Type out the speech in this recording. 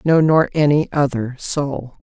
no, nor any other soul.